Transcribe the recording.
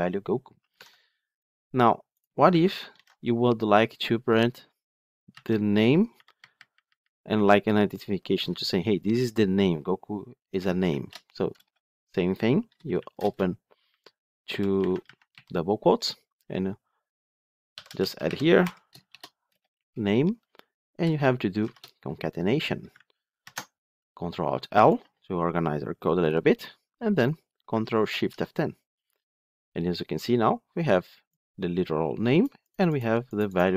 value go. Now, what if you would like to print the name and like an identification to say, hey, this is the name, Goku is a name. So same thing, you open two double quotes and just add here name, and you have to do concatenation. Ctrl-Alt-L to organize our code a little bit, and then Ctrl-Shift-F10. And as you can see now, we have the literal name and we have the value